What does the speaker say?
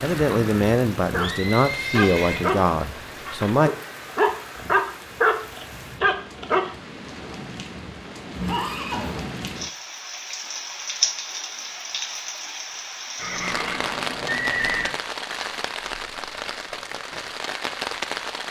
Evidently the man in buttons did not feel like a god so much.